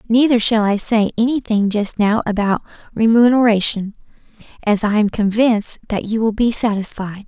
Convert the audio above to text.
Neither shall I say anything just now about remuneration, as I am convinced that you will be satisfied.